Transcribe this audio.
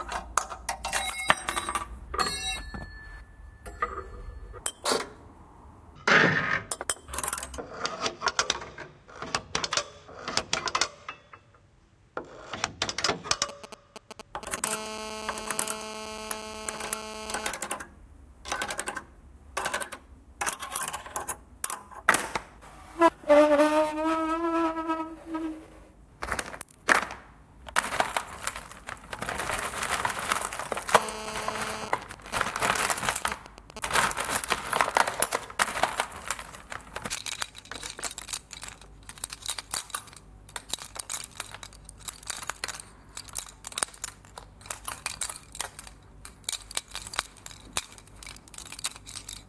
(no speech)